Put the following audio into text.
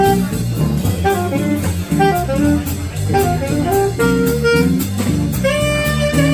(no speech)